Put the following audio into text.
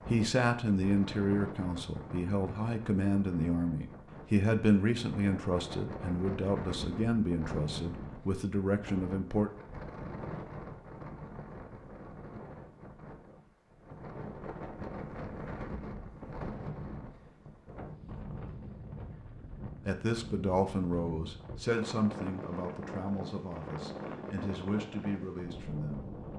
He sat in the Interior Council. He held high command in the Army. He had been recently entrusted, and would doubtless again be entrusted, with the direction of important... At this, Godolphin rose, said something about the trammels of office, and his wish to be released from them.